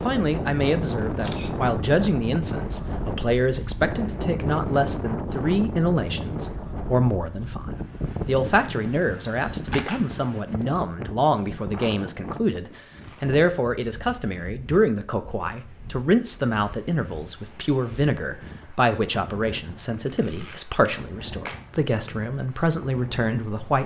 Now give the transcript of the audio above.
Finally, I may observe that while judging the incense, a player is expected to take not less than 3 inhalations or more than 5. The olfactory nerves are apt to become somewhat numbed long before the game is concluded, and therefore it is customary during the Kokwai to rinse the mouth at intervals with pure vinegar, by which operation sensitivity is partially restored. The guest room, and presently returned with a white